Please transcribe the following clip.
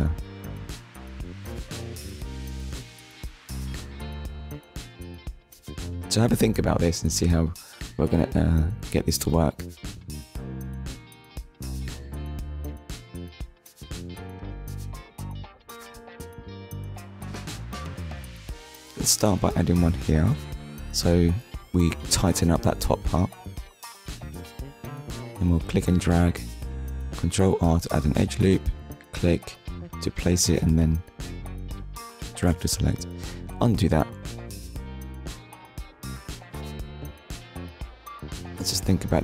So have a think about this and see how we're going to get this to work. Let's start by adding one here, so we tighten up that top part. And we'll click and drag, Ctrl R to add an edge loop, click to place it, and then drag to select. Undo that. Let's just think about